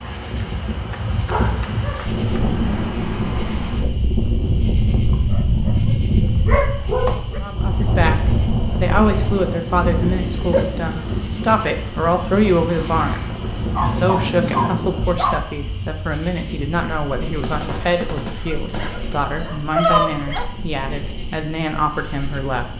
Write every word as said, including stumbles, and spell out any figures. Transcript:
Up his back. They always flew at their father the minute school was done. "Stop it, or I'll throw you over the barn." And so shook and hustled poor Stuffy, that for a minute he did not know whether he was on his head or his heels. "Daughter, mind thy manners," he added, as Nan offered him her left.